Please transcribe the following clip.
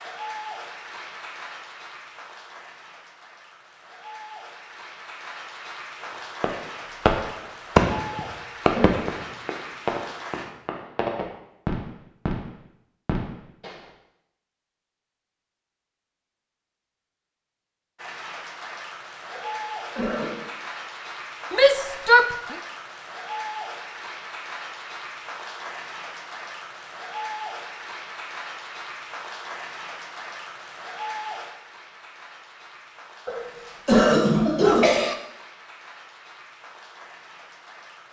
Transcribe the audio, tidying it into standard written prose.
(no speech)